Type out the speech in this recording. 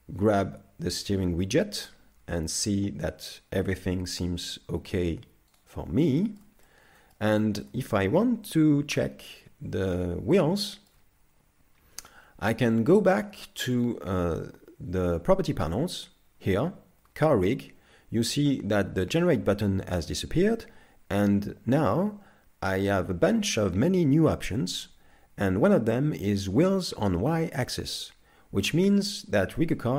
grab the steering widget and see that everything seems okay for me. And if I want to check the wheels, I can go back to the property panels here, car rig. You see that the generate button has disappeared, and now I have a bunch of many new options, and one of them is wheels on Y-axis, which means that Ricoh